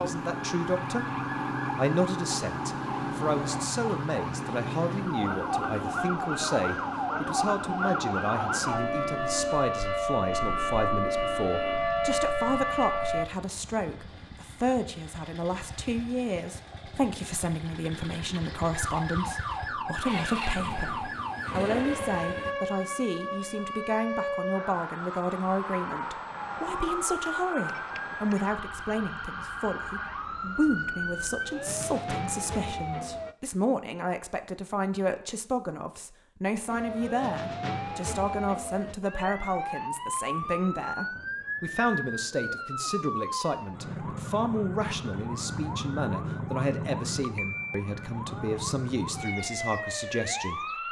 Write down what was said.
Isn't that true, Doctor? I nodded assent, for I was so amazed that I hardly knew what to either think or say. It was hard to imagine that I had seen him eat up his spiders and flies not 5 minutes before. Just at 5 o'clock she had had a stroke, the third she has had in the last 2 years. Thank you for sending me the information and the correspondence. What a lot of paper. I will only say that I see you seem to be going back on your bargain regarding our agreement. Why be in such a hurry? And without explaining things fully, wound me with such insulting suspicions. This morning I expected to find you at Chistoganov's. No sign of you there. Chistoganov sent to the Perepalkins, the same thing there. We found him in a state of considerable excitement, but far more rational in his speech and manner than I had ever seen him. He had come to be of some use through Mrs. Harker's suggestion.